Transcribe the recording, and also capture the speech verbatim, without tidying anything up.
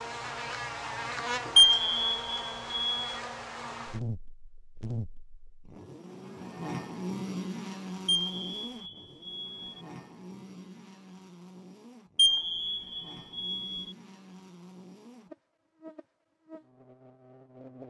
(no speech)